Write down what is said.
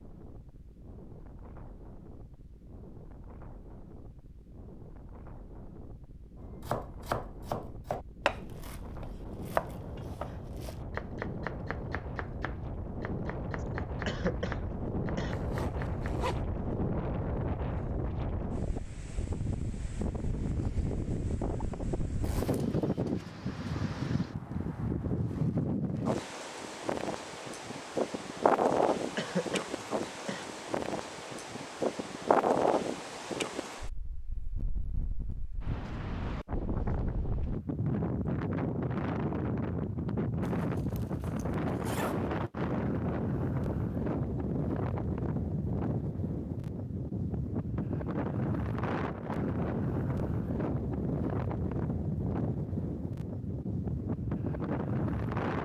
(no speech)